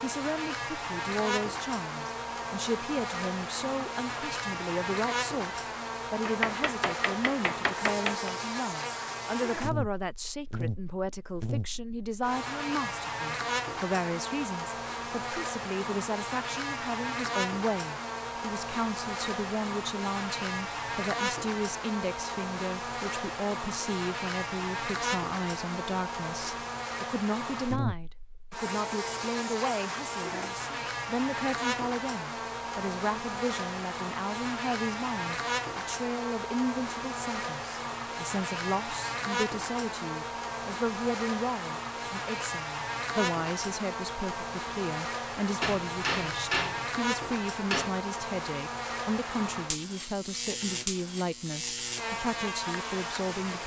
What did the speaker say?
He surrendered quickly to all those charms, and she appeared to him so unquestionably of the right sort that he did not hesitate for a moment to declare himself in love. Under the cover of that sacred and poetical fiction he desired her masterfully, for various reasons, but principally for the satisfaction of having his own way. He was counselled to the one which alarmed him by that mysterious index finger which we all perceive whenever we fix our eyes on the darkness. It could not be denied. It could not be explained away, hustled out of sight. Then the curtain fell again, but his rapid vision left in Alvan Hervey's mind a trail of invincible sadness, a sense of loss and bitter solitude, as though he had been robbed and exiled. Otherwise his head was perfectly clear, and his body refreshed. He was free from the slightest headache. On the contrary, he felt a certain degree of lightness, a faculty for absorbing the